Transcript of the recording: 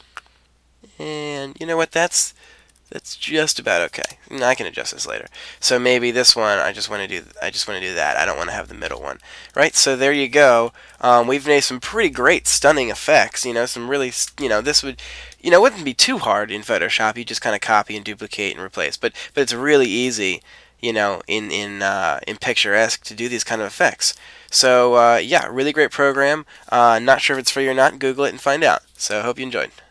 And you know what, that's just about okay. And I can adjust this later. So maybe this one I just want to do that. I don't want to have the middle one. Right? So there you go. We've made some pretty great stunning effects, you know, some really, you know, this would, you know, it wouldn't be too hard in Photoshop. You just kind of copy and duplicate and replace. But it's really easy, you know, in Picturesque to do these kind of effects. So yeah, really great program. Not sure if it's free or not. Google it and find out. So hope you enjoyed.